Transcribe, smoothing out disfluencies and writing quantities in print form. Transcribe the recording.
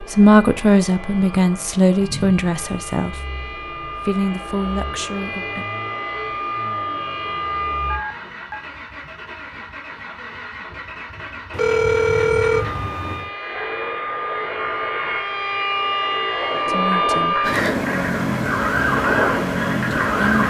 So Margaret rose up and began slowly to undress herself, feeling the full luxury of it.